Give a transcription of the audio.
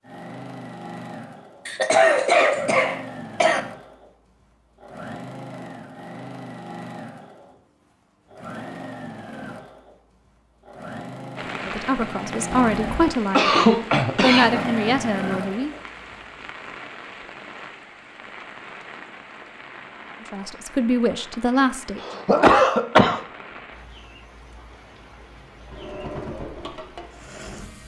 But Uppercross was already quite alive, though neither Henrietta nor Louis. Contrast as could be wished to the last stage.